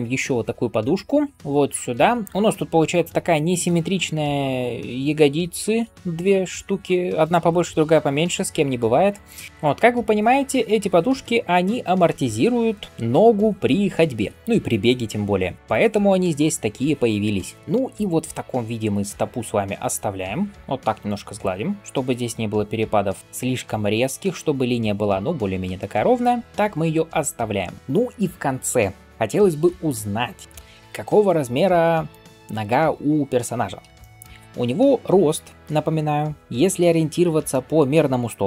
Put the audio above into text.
еще вот такую подушку вот сюда. У нас тут получается такая несимметричная ягодицы, 2 штуки, одна побольше, другая поменьше, с кем не бывает. Вот, как вы понимаете, эти подушки, они амортизируют ногу при ходьбе, ну и при беге тем более. Поэтому они здесь такие появились. Ну и вот в таком виде мы стопу с вами оставляем. Вот так немножко сгладим, чтобы здесь не было перепадов слишком резких, чтобы линия была, ну, более-менее такая ровная. Так мы ее оставляем. Ну и в конце хотелось бы узнать, какого размера нога у персонажа. У него рост, напоминаю, если ориентироваться по мерному столбу,